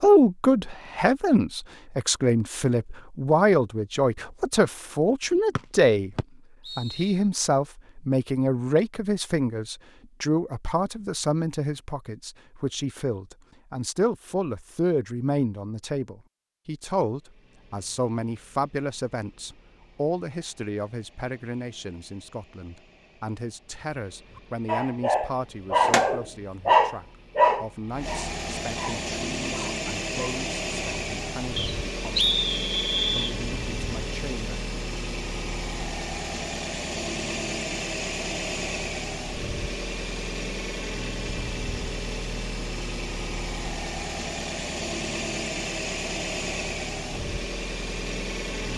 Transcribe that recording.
"Oh, good heavens!" exclaimed Philip, wild with joy. "What a fortunate day!" And he himself, making a rake of his fingers, drew a part of the sum into his pockets, which he filled, and still full a third remained on the table. He told, as so many fabulous events, all the history of his peregrinations in Scotland, and his terrors when the enemy's party was so closely on his track, of nights spent in trees and days spent in tangled forests, from leading into my chamber.